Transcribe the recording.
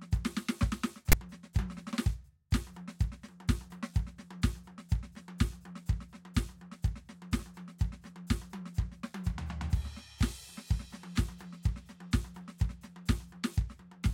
(no speech)